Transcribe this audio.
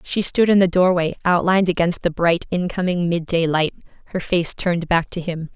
She stood in the doorway, outlined against the bright incoming midday light, her face turned back to him.